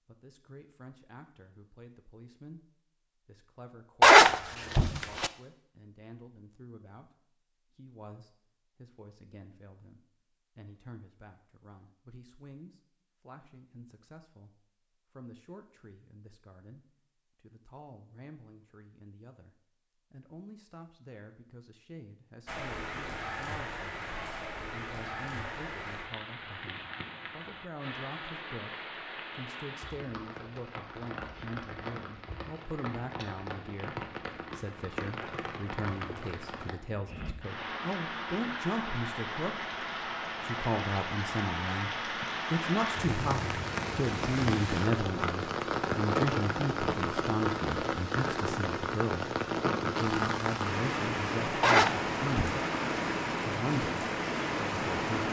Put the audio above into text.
But this great French actor who played the policeman, this clever courtier he waltzed with and dandled and threw about, his voice again failed him, and he turned his back to run. But he swings, flashing and successful, from the short tree in this garden to the tall, rambling tree in the other, and only stops there because a shade has called up to him. Father Brown dropped his book and stood staring with a look of blank mental ruin. "I'll put 'em back now, my dear," said Fisher, returning the case to the tails of his coat. "Oh, don't jump, Mr. Crook," she called out in semi-rhyme. "It's much too high." Said Julie benevolently, and the vision deepened in astonishment and ecstasy of the girl, then admiration and death to wonder, said the Count.